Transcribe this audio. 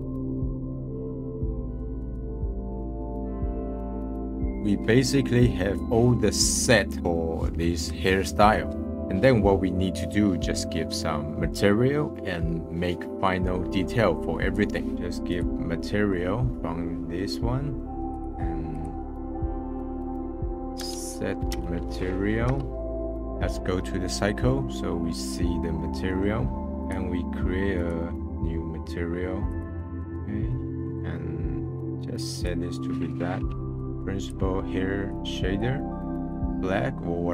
We basically have all the set for this hairstyle. And then what we need to do, just give some material and make final detail for everything. Just give material from this one and set material. Let's go to the cycle so we see the material and we create a new material. Okay, and just set this to be that. Principal hair shader, black or